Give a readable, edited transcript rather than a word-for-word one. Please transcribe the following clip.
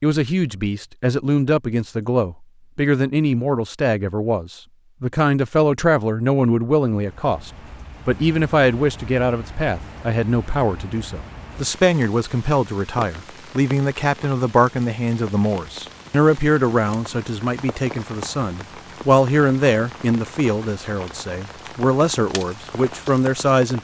It was a huge beast as it loomed up against the glow, bigger than any mortal stag ever was. The kind of fellow traveler no one would willingly accost. But even if I had wished to get out of its path, I had no power to do so. The Spaniard was compelled to retire, leaving the captain of the bark in the hands of the Moors. There appeared around such as might be taken for the sun, while here and there, in the field, as heralds say, were lesser orbs, which from their size and